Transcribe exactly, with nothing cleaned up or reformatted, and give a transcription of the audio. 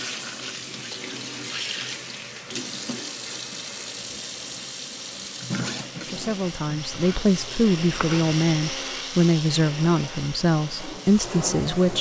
Several times, they placed food before the old man, when they reserved none for themselves, instances which,